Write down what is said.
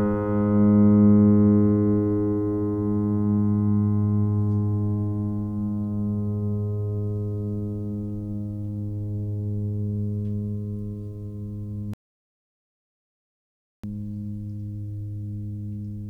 (no speech)